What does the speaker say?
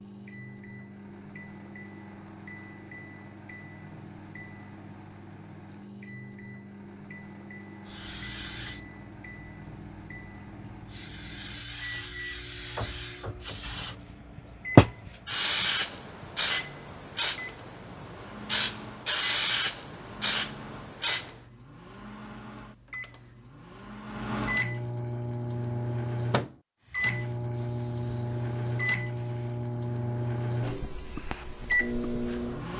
(no speech)